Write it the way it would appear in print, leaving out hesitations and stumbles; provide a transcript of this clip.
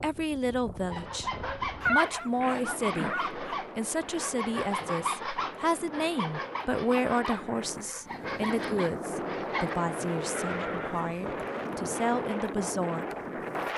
every little village, much more a city. And such a city as this has a name. But where are the horses and the goods? The vizier's son inquired. To sell in the bazaar.